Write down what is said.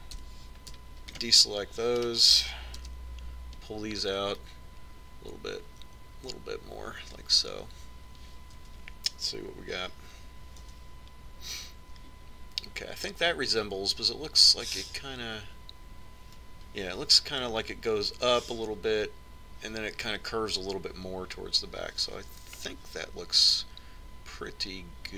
deselect those, pull these out a little bit more, like so. Let's see what we got. Okay, I think that resembles, because it looks like it kind of, yeah, it looks kind of like it goes up a little bit, and then it kind of curves a little bit more towards the back. So I think that looks pretty